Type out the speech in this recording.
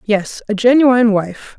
Yes, a genuine wife.